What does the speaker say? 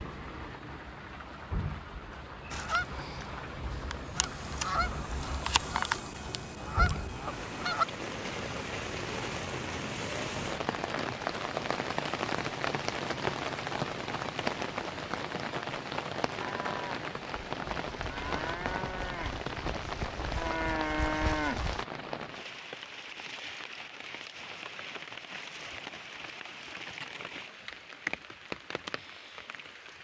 (no speech)